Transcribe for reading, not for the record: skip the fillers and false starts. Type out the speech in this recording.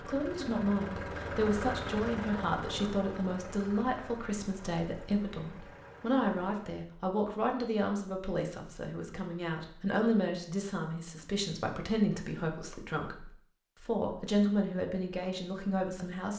Chloe did not mind. There was such joy in her heart that she thought it the most delightful Christmas day that ever dawned. When I arrived there, I walked right into the arms of a police officer who was coming out, and only managed to disarm his suspicions by pretending to be hopelessly drunk. 4, a gentleman who had been engaged in looking over some houses